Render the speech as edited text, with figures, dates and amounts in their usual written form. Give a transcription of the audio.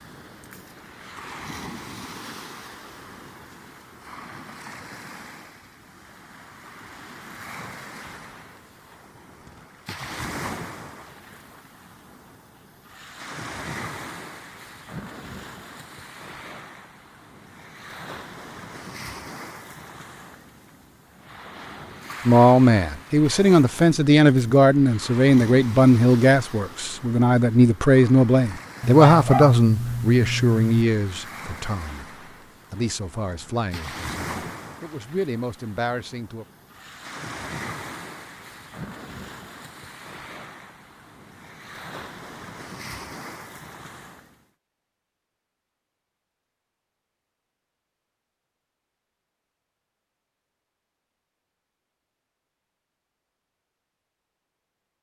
Small man. He was sitting on the fence at the end of his garden and surveying the great Bun Hill gasworks with an eye that neither praised nor blamed. There were 6 reassuring years for Tom, at least so far as flying was concerned. It was really most embarrassing to